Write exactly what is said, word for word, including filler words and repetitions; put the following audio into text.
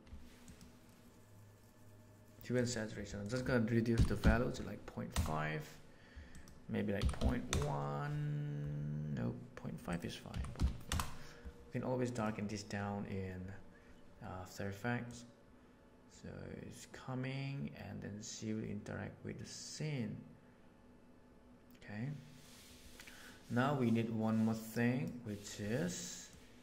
hue and saturation. I'm just gonna reduce the value to like zero point five, maybe like zero point one. No, zero point five is fine. We can always darken this down in uh, After Effects. So it's coming, and then she will interact with the scene. Okay. Now we need one more thing, which is